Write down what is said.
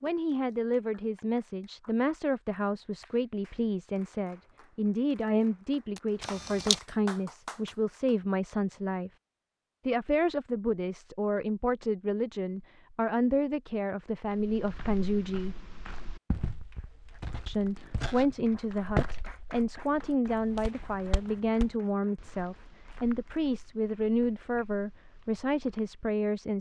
When he had delivered his message, the master of the house was greatly pleased and said, "Indeed, I am deeply grateful for this kindness, which will save my son's life." The affairs of the Buddhist or imported religion are under the care of the family of Kanjuji. Went into the hut and, squatting down by the fire, began to warm itself, and the priest, with renewed fervor, recited his prayers and